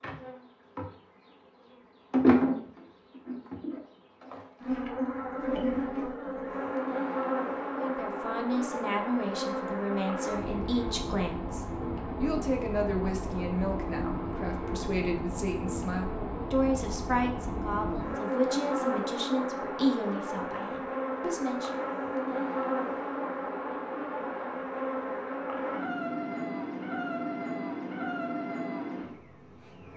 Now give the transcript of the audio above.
with their fondness and admiration for the romancer in each glance. "You'll take another whiskey and milk now," Kraft persuaded with Satan's smile. Stories of sprites and goblins, of witches and magicians were eagerly sought by him. It was mentioned.